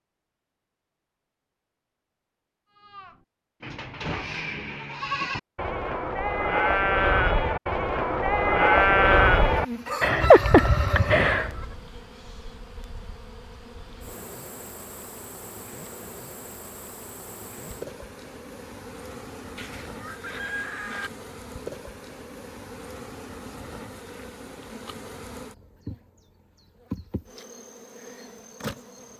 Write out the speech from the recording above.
(no speech)